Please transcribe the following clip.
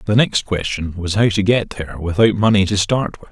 The next question was how to get there without money to start with.